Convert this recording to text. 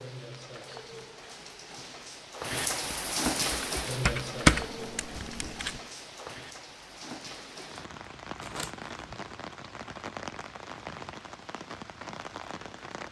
(no speech)